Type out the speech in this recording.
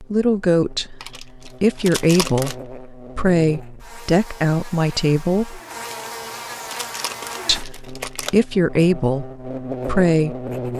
Little goat, if you're able, pray, deck out my table. If you're able, pray,